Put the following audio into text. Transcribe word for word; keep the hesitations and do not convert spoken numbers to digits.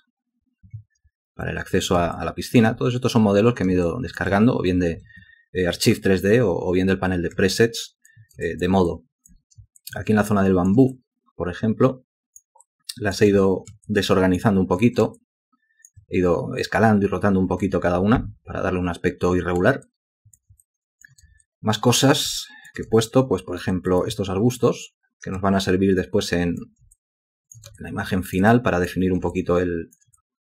para el acceso a, a la piscina. Todos estos son modelos que me he ido descargando, o bien de eh, Archive tres D o, o bien del panel de presets eh, de modo. Aquí en la zona del bambú, por ejemplo, las he ido desorganizando un poquito. He ido escalando y rotando un poquito cada una para darle un aspecto irregular. Más cosas que he puesto, pues por ejemplo estos arbustos, que nos van a servir después en la imagen final para definir un poquito el,